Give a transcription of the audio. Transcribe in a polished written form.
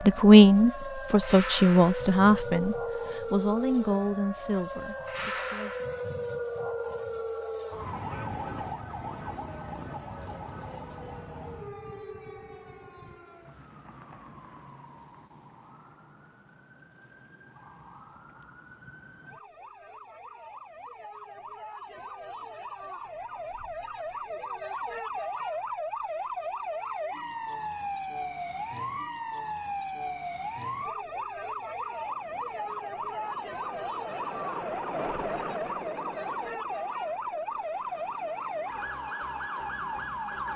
The queen, for such she was to have been, was all in gold and silver.